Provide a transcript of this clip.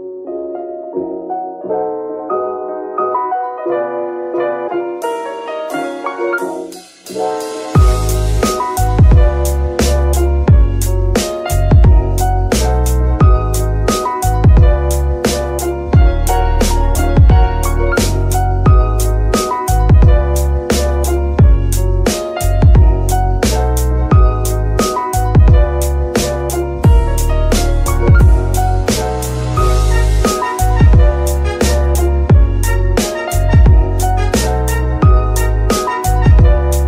(no speech)